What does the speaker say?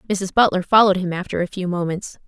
Mrs. Butler followed him after a few moments.